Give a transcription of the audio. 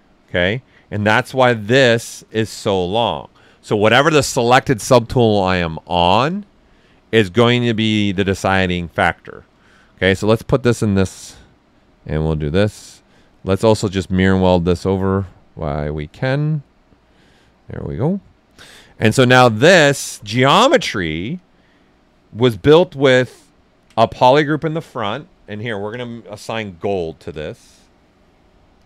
Okay, and that's why this is so long. So whatever the selected subtool I am on is going to be the deciding factor. Okay, so let's put this in this, and we'll do this. Let's also just mirror weld this over while we can. There we go. And so now this geometry was built with a polygroup in the front. And here, we're going to assign gold to this.